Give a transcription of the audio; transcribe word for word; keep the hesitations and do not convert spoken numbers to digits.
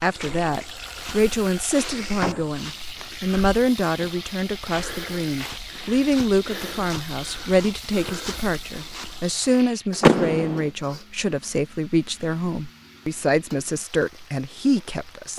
After that, Rachel insisted upon going, and the mother and daughter returned across the green, leaving Luke at the farmhouse ready to take his departure as soon as Missus Ray and Rachel should have safely reached their home. Besides Missus Sturt, and he kept us.